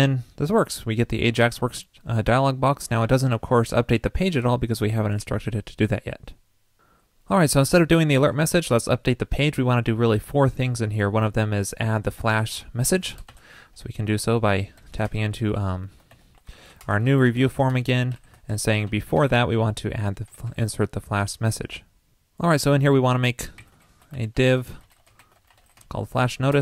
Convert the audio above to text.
And this works. We get the Ajax Works dialog box. Now it doesn't, of course, update the page at all because we haven't instructed it to do that yet. Alright, so instead of doing the alert message, let's update the page. We want to do really 4 things in here. One of them is add the Flash message. So we can do so by tapping into our new review form again and saying before that we want to add insert the Flash message. Alright, so in here we want to make a div called Flash Notice.